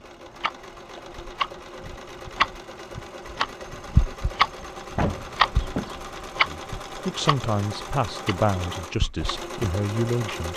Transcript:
which sometimes passed the bounds of justice in her eulogiums.